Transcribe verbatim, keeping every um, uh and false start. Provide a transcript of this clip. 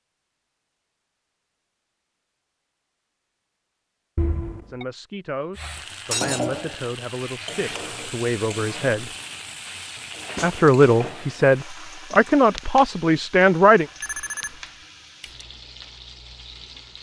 And mosquitoes. The lamb let the toad have a little stick to wave over his head. After a little, he said, "I cannot possibly stand riding."